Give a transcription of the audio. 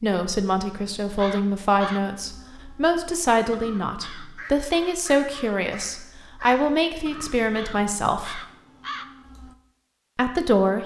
"No," said Monte Cristo, folding the 5 notes. "Most decidedly not. The thing is so curious. I will make the experiment myself." At the door,